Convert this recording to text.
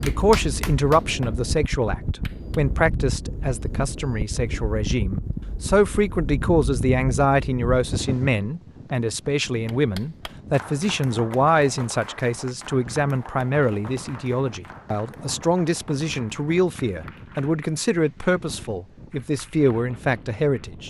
The cautious interruption of the sexual act, when practiced as the customary sexual regime, so frequently causes the anxiety neurosis in men, and especially in women, that physicians are wise in such cases to examine primarily this etiology. A strong disposition to real fear, and would consider it purposeful if this fear were in fact a heritage.